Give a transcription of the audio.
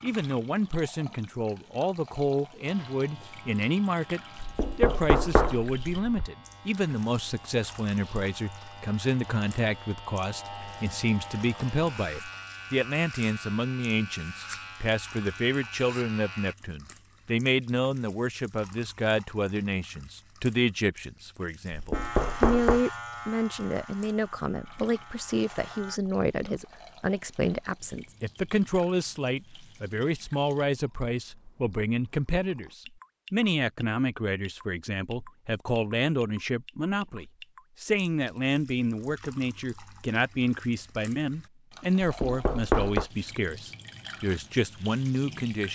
Even though one person controlled all the coal and wood in any market, their prices still would be limited. Even the most successful enterpriser comes into contact with cost and seems to be compelled by it. The Atlanteans among the ancients passed for the favorite children of Neptune. They made known the worship of this god to other nations, to the Egyptians, for example. He merely mentioned it and made no comment, but Blake perceived that he was annoyed at his unexplained absence. If the control is slight, a very small rise of price will bring in competitors. Many economic writers, for example, have called land ownership monopoly, saying that land being the work of nature cannot be increased by men, and therefore must always be scarce. There is just one new condition